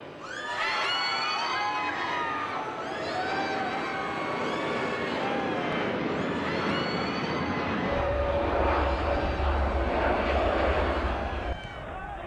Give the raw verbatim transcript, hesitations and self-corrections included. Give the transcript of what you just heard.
(no speech)